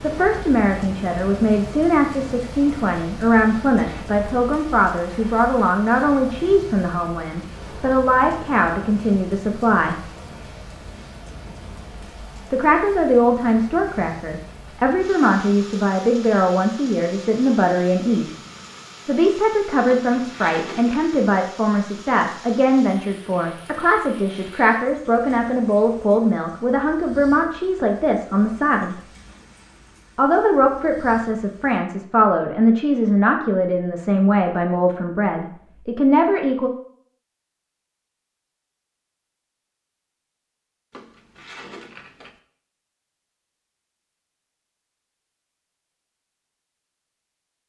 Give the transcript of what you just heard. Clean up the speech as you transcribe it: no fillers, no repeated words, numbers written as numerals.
The first American cheddar was made soon after 1620 around Plymouth by Pilgrim Fathers who brought along not only cheese from the homeland, but a live cow to continue the supply. The crackers are the old-time store crackers. Every Vermonter used to buy a big barrel once a year to sit in the buttery and eat. The beast-head recovered from its fright and, tempted by its former success, again ventured forth. A classic dish is crackers broken up in a bowl of cold milk with a hunk of Vermont cheese like this on the side. Although the Roquefort process of France is followed and the cheese is inoculated in the same way by mold from bread, it can never equal.